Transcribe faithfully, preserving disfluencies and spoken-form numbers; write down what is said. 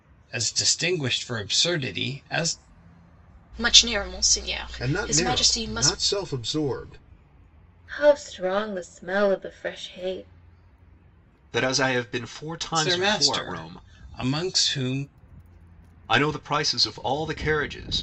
as distinguished for absurdity as... Much nearer, Monseigneur. And not His narrow, Majesty must... not self-absorbed. How strong the smell of the fresh hay. That as I have been four times Sir before Master, at Rome, amongst whom I know the prices of all the carriages,